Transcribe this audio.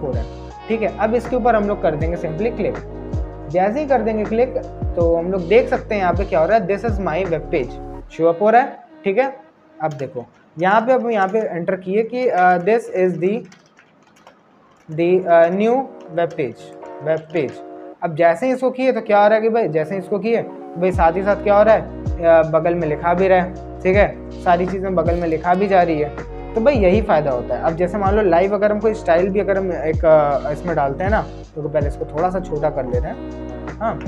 पूरा, ठीक है। अब इसके ऊपर हम लोग कर देंगे सिंपली क्लिक। जैसे ही कर देंगे क्लिक तो हम लोग देख सकते हैं यहाँ पे क्या हो रहा है, this is my web page show up हो रहा है, ठीक है। अब देखो यहाँ पे, अब यहाँ पे एंटर किए कि this is the new web page. अब जैसे ही इसको किए तो क्या हो रहा है कि भाई जैसे ही इसको किए भाई साथ ही साथ क्या हो रहा है, बगल में लिखा भी रहा है, ठीक है, सारी चीज़ें बगल में लिखा भी जा रही है। तो भाई यही फ़ायदा होता है। अब जैसे मान लो लाइव अगर हम कोई स्टाइल भी अगर हम एक इसमें डालते हैं ना, तो पहले इसको थोड़ा सा छोटा कर लेते हैं, हाँ,